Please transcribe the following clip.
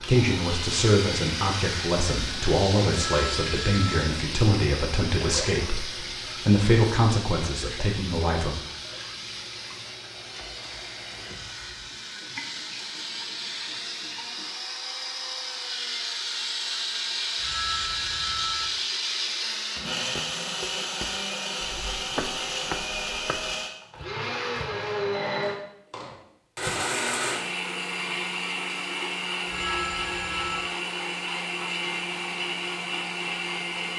occasion was to serve as an object lesson to all other slaves of the danger and futility of attempted escape, and the fatal consequences of taking the life of